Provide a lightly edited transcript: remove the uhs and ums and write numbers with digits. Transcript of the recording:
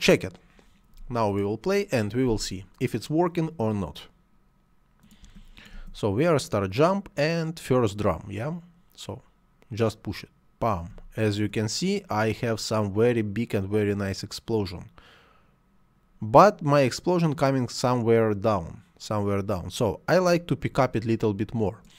check it. Now we will play and we will see if it's working or not. So we are start jump and first drum, yeah? So just push it, bam. As you can see, I have some very big and very nice explosion. But my explosion coming somewhere down. So I like to pick up it a little bit more.